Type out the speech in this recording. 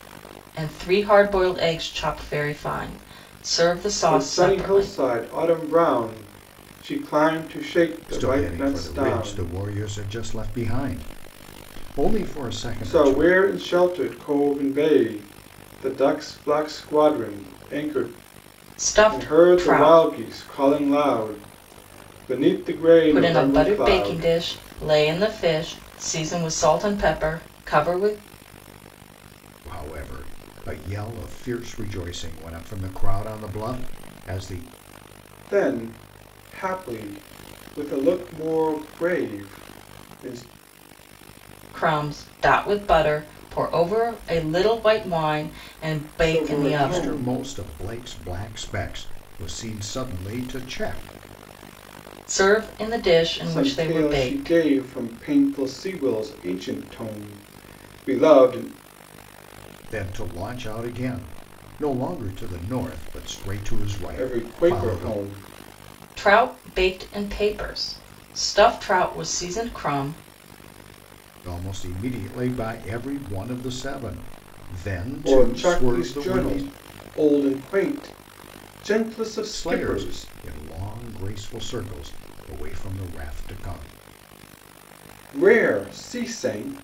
and 3 hard-boiled eggs chopped very fine. Serve the sauce separately. On sunny hillside, autumn brown, she climbed to shake the white nuts down. Ridge, the warriors are just left behind. Only for a second. So where in sheltered cove and bay, the ducks' black squadron anchored, and heard the wild geese calling loud beneath the gray. Put in a buttered baking dish, lay in the fish, season with salt and pepper, cover with. However, a yell of fierce rejoicing went up from the crowd on the bluff as the. Then, happily, with a look more brave, crumbs, dot with butter, pour over a little white wine, and bake in the oven. Most of Blake's black specks was seen suddenly to check. Serve in the dish in which they were baked. She gave from painful Sewell's ancient tone, beloved. Then to launch out again, no longer to the north, but straight to his right. Every Quaker home. Trout baked in papers. Stuffed trout with seasoned crumb. Almost immediately by every one of the 7. Then to Chuckley's journal, old and quaint, gentlest of skippers, in long graceful circles away from the raft to come. Rare sea sank